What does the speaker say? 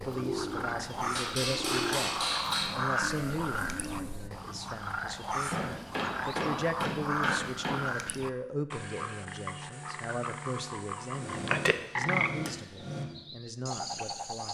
police philosophy that bid us reject, unless a new one is found to support them, but to reject the beliefs which do not appear open to any objections, however closely we examine them, is not reasonable, and is not what philosophy